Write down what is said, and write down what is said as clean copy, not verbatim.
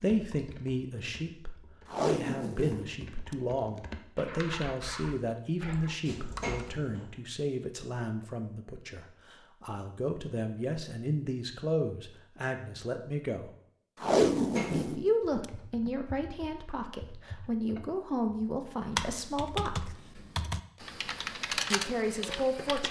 They think me a sheep. I have been a sheep too long, but they shall see that even the sheep will turn to save its lamb from the butcher. I'll go to them, yes, and in these clothes. Agnes, let me go. If you look in your right-hand pocket, when you go home you will find a small box. He carries his whole fortune